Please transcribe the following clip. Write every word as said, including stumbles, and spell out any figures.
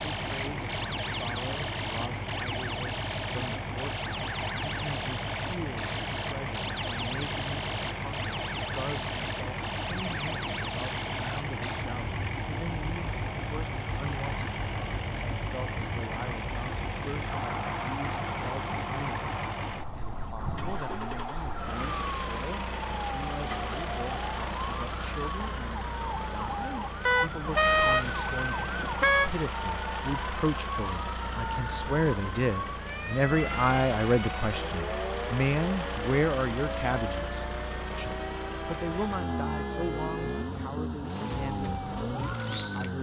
He trades sorrow, draws livelihood from misfortune. He translates tears with treasure, from nakedness and hunger. Guards himself in clean linen, develops the mound of his belly. Within me, the first unwanted sun, I felt as though I were about to burst out of the leaves and buds of Phoenix. Is it possible that man was born to toil and a king-like body build, beget children, and die? People looked upon me scornfully, pitifully, reproachfully. I can swear they did. In every eye I read the question, "Man, where are your cabbages?" But they will not die so long as the cowardly, scandalous, dependent,